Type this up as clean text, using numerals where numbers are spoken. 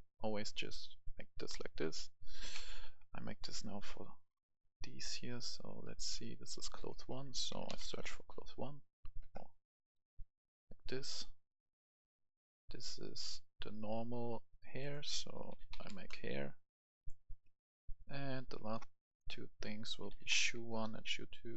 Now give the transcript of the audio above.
always just make this like this. I make this now for these here, so let's see, this is clothes 1, so I search for clothes 1, or like this. This is the normal hair, so I make hair. And the last two things will be shoe 1 and shoe 2.